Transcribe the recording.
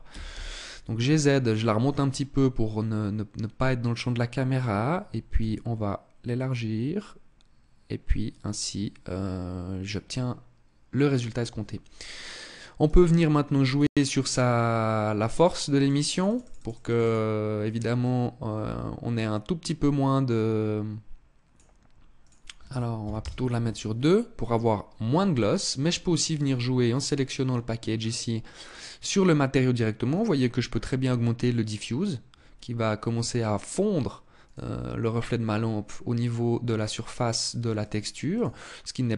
Donc GZ, je la remonte un petit peu pour ne pas être dans le champ de la caméra, et puis on va l'élargir, et puis ainsi j'obtiens le résultat escompté. On peut venir maintenant jouer sur la force de l'émission pour que évidemment on ait un tout petit peu moins de... Alors on va plutôt la mettre sur 2 pour avoir moins de gloss, mais je peux aussi venir jouer en sélectionnant le package ici sur le matériau directement. Vous voyez que je peux très bien augmenter le diffuse qui va commencer à fondre le reflet de ma lampe au niveau de la surface de la texture, ce qui n'est